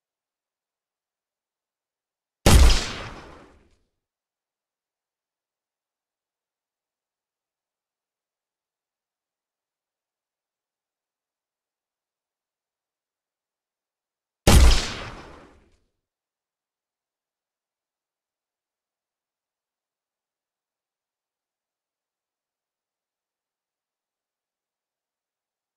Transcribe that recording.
(no speech)